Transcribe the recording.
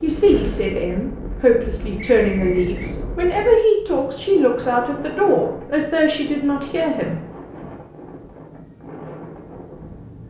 "You see," said Em, hopelessly turning the leaves, "whenever he talks she looks out at the door, as though she did not hear him."